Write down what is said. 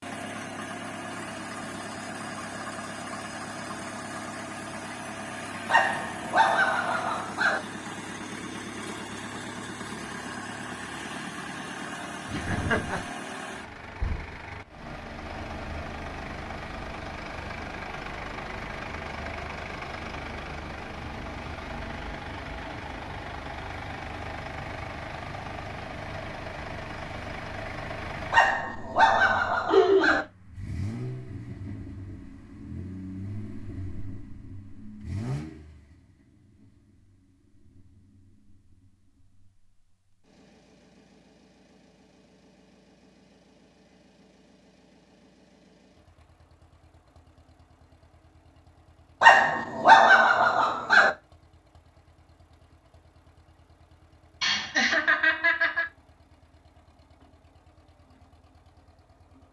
(no speech)